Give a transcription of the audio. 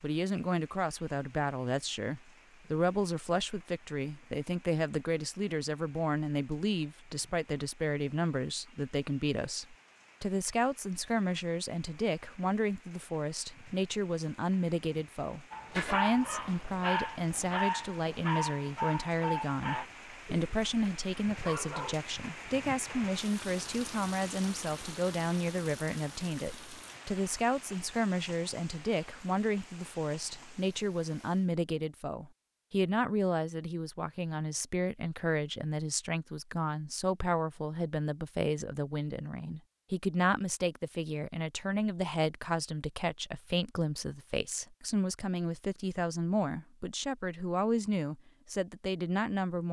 But he isn't going to cross without a battle, that's sure. The rebels are flush with victory. They think they have the greatest leaders ever born, and they believe, despite the disparity of numbers, that they can beat us. To the scouts and skirmishers and to Dick, wandering through the forest, nature was an unmitigated foe. Defiance and pride and savage delight in misery were entirely gone, and depression had taken the place of dejection. Dick asked permission for his 2 comrades and himself to go down near the river and obtained it. To the scouts and skirmishers and to Dick, wandering through the forest, nature was an unmitigated foe. He had not realized that he was walking on his spirit and courage and that his strength was gone, so powerful had been the buffets of the wind and rain. He could not mistake the figure, and a turning of the head caused him to catch a faint glimpse of the face. Jackson was coming with 50,000 more, but Shepard, who always knew, said that they did not number more